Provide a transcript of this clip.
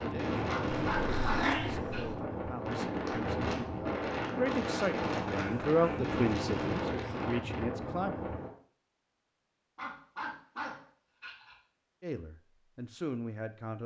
So Alice enters a shipyard, with great excitement reigning throughout the Twin Cities, reaching its climax. Gaylor, and soon we had Kanto